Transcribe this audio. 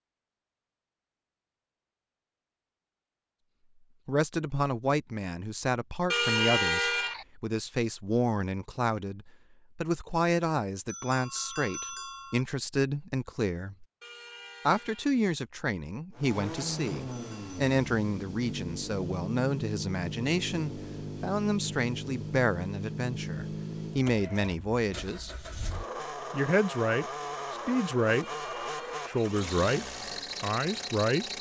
rested upon a white man who sat apart from the others, with his face worn and clouded, but with quiet eyes that glanced straight, interested and clear. After 2 years of training, he went to sea, and entering the regions so well known to his imagination, found them strangely barren of adventure. He made many voyages. Your head's right, speed's right, shoulders right, eyes right,